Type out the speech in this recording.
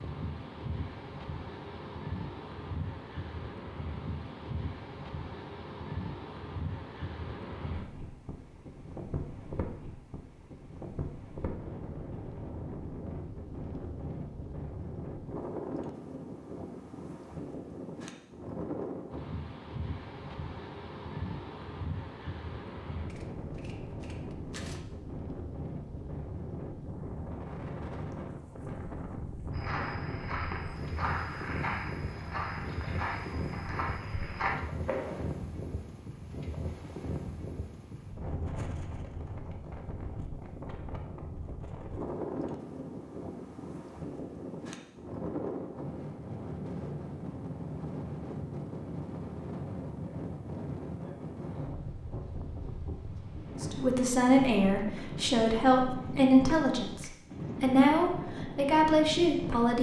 With the sun and air showed health and intelligence. And now, may God bless you, Paula.